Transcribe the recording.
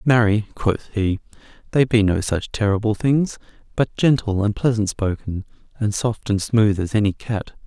"Marry," quoth he, "they be no such terrible things, but gentle and pleasant spoken, and soft and smooth as any cat.